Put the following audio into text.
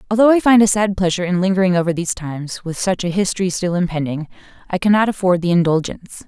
Although I find a sad pleasure in lingering over these times, with such a history still impending, I cannot afford the indulgence.